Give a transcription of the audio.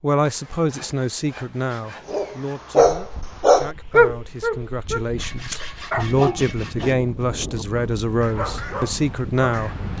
Well, I suppose it's no secret now. Lord Giblet? Jack bowed his congratulations, and Lord Giblet again blushed as red as a rose. No secret now.